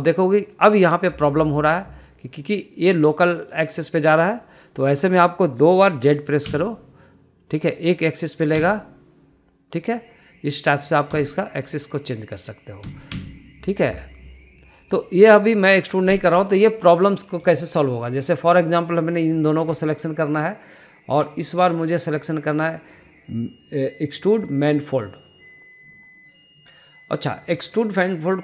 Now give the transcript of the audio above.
देखोगे अब यहाँ पे प्रॉब्लम हो रहा है क्योंकि ये लोकल एक्सिस पे जा रहा है, तो ऐसे में आपको 2 बार Z प्रेस करो, ठीक है, एक एक्सिस पे लेगा, ठीक है, इस टाइप से आपका इसका एक्सिस को चेंज कर सकते हो, ठीक है। तो ये अभी मैं एक्सट्रूड नहीं कर रहा हूँ, तो ये प्रॉब्लम्स को कैसे सॉल्व होगा। जैसे फॉर एग्जांपल मैंने इन दोनों को सिलेक्शन करना है और इस बार मुझे सिलेक्शन करना है एक्सट्रूड मैनिफोल्ड। अच्छा, एक्सट्रूड मैनिफोल्ड